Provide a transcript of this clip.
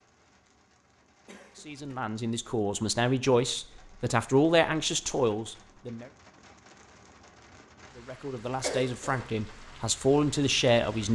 Seasoned lands in this cause must now rejoice that after all their anxious toils, the record of the last days of Franklin has fallen to the share of his